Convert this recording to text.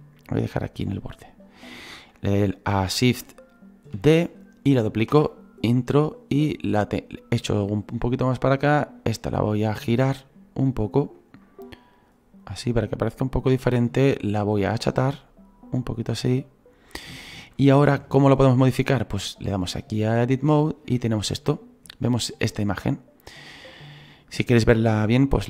Lo voy a dejar aquí en el borde. A Shift D y la duplico, intro, y la echo un poquito más para acá. Esta la voy a girar un poco, así para que parezca un poco diferente. La voy a achatar un poquito así. Y ahora, ¿cómo lo podemos modificar? Pues le damos aquí a Edit Mode y tenemos esto. Vemos esta imagen. Si quieres verla bien, pues